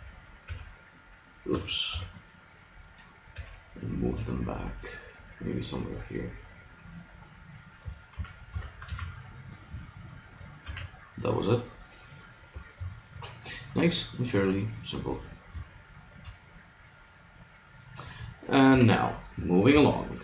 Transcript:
Oops. And move them back, maybe somewhere here. That was it. Nice and fairly simple. And now, moving along.